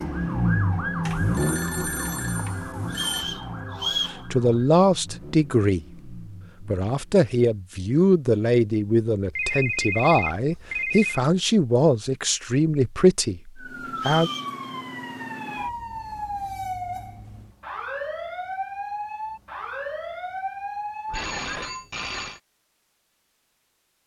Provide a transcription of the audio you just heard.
to the last degree. But after he had viewed the lady with an attentive eye, he found she was extremely pretty, and